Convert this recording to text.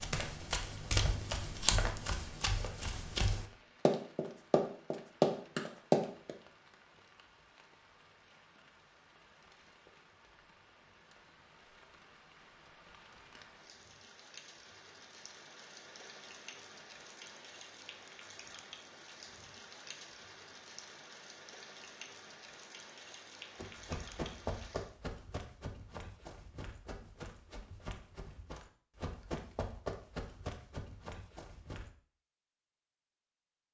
(no speech)